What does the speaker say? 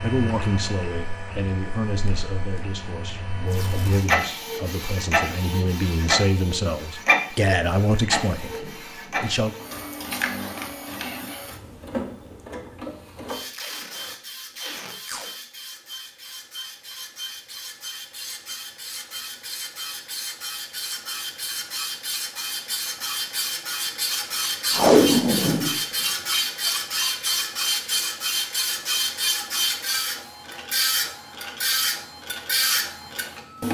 ever walking slowly, and in the earnestness of their discourse were oblivious of the presence of any human being save themselves. Gad, I won't explain. It shall...